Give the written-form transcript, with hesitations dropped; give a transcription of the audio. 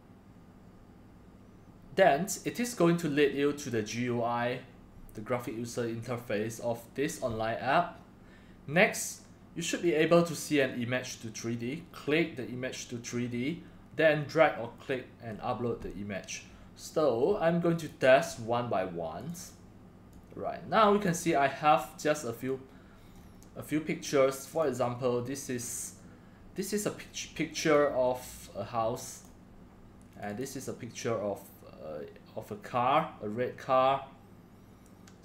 then it is going to lead you to the GUI, the graphic user interface of this online app. Next, you should be able to see an image to 3D. Click the image to 3D, then drag or click and upload the image. So I'm going to test one by one. Right now you can see I have just a few pictures. For example, this is a picture of a house, and this is a picture of a car, a red car.